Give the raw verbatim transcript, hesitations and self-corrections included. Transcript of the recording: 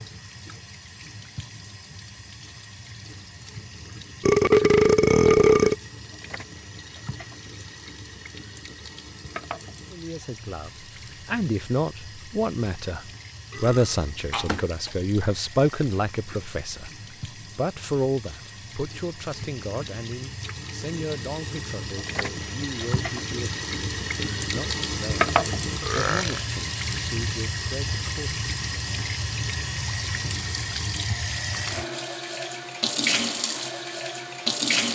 Yes, said Glove. And if not, what matter? Brother Sancho, said Carrasco, you have spoken like a professor. But for all that, put your trust in God and in Senor Don Quixote, for he will keep you at peace. Not so, admonished him to proceed with greater caution.